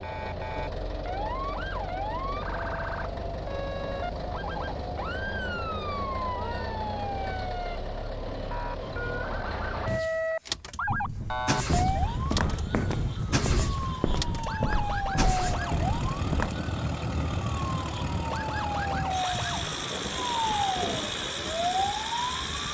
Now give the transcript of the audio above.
(no speech)